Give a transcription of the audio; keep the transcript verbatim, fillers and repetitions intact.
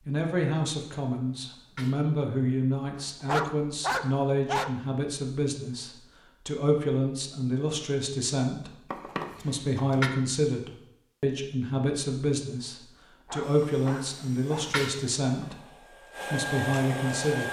In every House of Commons, the member who unites eloquence, knowledge and habits of business to opulence and illustrious descent must be highly considered. Knowledge and habits of business to opulence and illustrious descent must be highly considered.